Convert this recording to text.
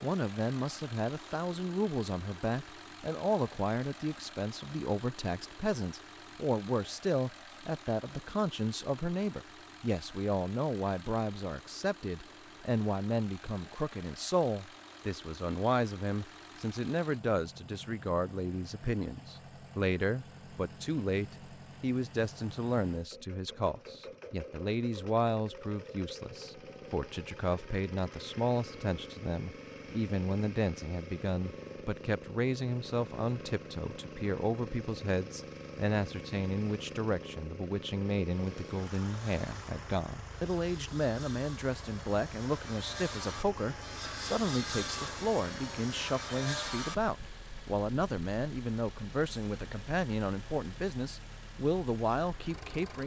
One of them must have had 1,000 rubles on her back, and all acquired at the expense of the overtaxed peasants, or worse still, at that of the conscience of her neighbor. Yes, we all know why bribes are accepted, and why men become crooked in soul. This was unwise of him, since it never does to disregard ladies' opinions. Later, but too late, he was destined to learn this to his cost. Yet the ladies' wiles proved useless, for Chichikov paid not the smallest attention to them, even when the dancing had begun, but kept raising himself on tiptoe to peer over people's heads and ascertain in which direction the bewitching maiden with the golden hair had gone. Middle-aged man, a man dressed in black and looking as stiff as a poker, suddenly takes the floor and begins shuffling his feet about, while another man, even though conversing with a companion on important business, will the while keep capering